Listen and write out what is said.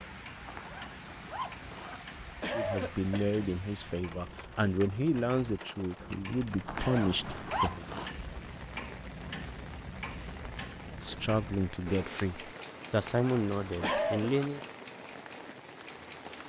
He has been made in his favor, and when he learns the truth, he will be punished for struggling to get free. That Simon nodded, and leaning